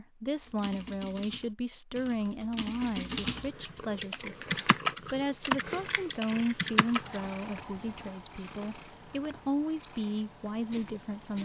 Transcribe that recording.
This line of railway should be stirring and alive with rich pleasure seekers. But as to the constant going to and fro of busy tradespeople, it would always be widely different from